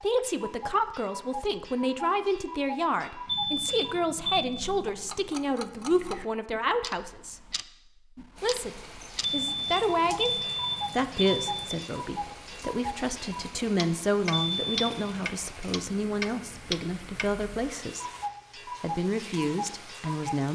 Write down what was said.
Fancy what the cop girls will think when they drive into their yard and see a girl's head and shoulders sticking out of the roof of one of their outhouses. Listen, is that a wagon? That is, said Roby, that we've trusted to 2 men so long that we don't know how to suppose anyone else big enough to fill their places. Had been refused and was now